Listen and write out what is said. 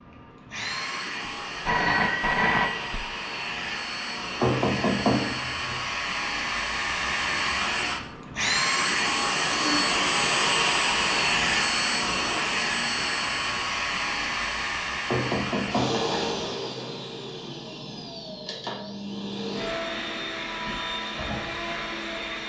(no speech)